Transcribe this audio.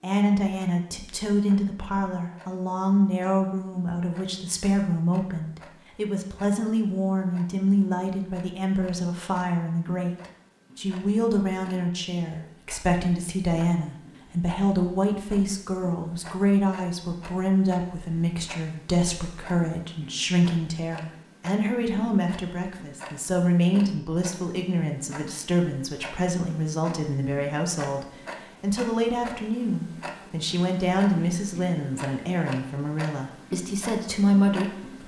Anne and Diana tiptoed into the parlor, a long, narrow room out of which the spare room opened. It was pleasantly warm and dimly lighted by the embers of a fire in the grate. She wheeled around in her chair, expecting to see Diana, and beheld a white-faced girl whose great eyes were brimmed up with a mixture of desperate courage and shrinking terror. Anne hurried home after breakfast, and so remained in blissful ignorance of the disturbance which presently resulted in the Barry household, until the late afternoon, when she went down to Mrs. Lynde's on an errand for Marilla. "Is he said to my mother?"